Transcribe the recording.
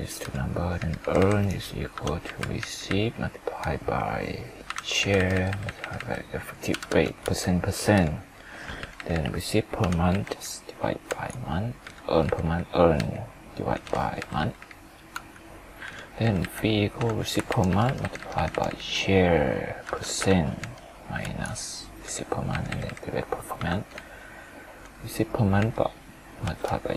is the number, then earn is equal to receive multiplied by share multiplied by effective rate %. Then receive per month, just divide by month. Earn per month, earn divide by month. Then fee equal receive per month multiplied by share % minus receive per month, and then direct per month. Receive per month multiplied by